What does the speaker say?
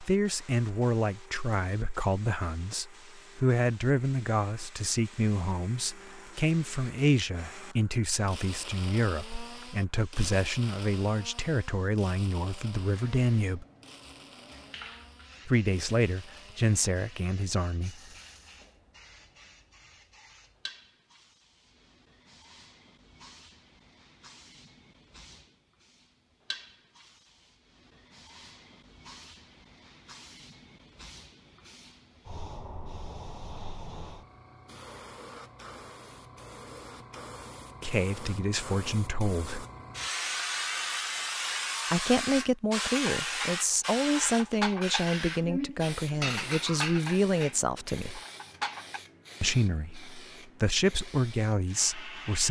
fierce and warlike tribe called the Huns, who had driven the Goths to seek new homes, came from Asia into southeastern Europe and took possession of a large territory lying north of the river Danube. 3 days later, Genseric and his army cave to get his fortune told. I can't make it more clear. It's only something which I am beginning to comprehend, which is revealing itself to me. Machinery. The ships or galleys were